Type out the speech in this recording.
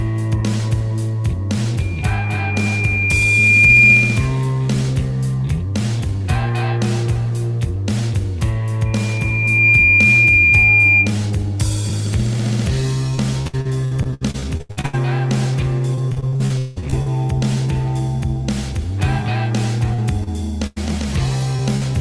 (no speech)